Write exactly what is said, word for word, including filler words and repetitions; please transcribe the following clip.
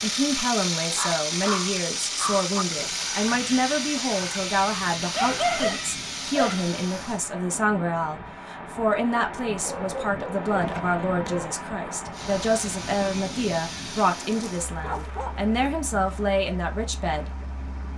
and King Pellam lay so, many years, sore wounded, and might never be whole till Galahad the Heart Fate healed him in the quest of the Sangreal, for in that place was part of the blood of our Lord Jesus Christ, that Joseph of Arimathea brought into this land, and there himself lay in that rich bed,